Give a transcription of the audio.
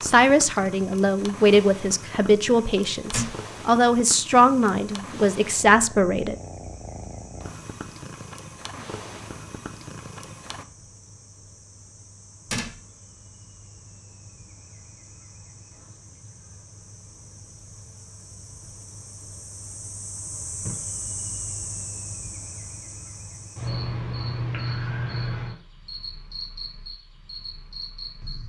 Cyrus Harding alone waited with his habitual patience, although his strong mind was exasperated.